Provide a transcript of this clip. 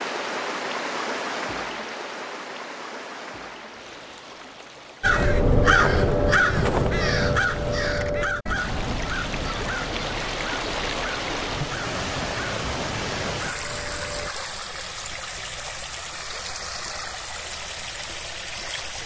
(no speech)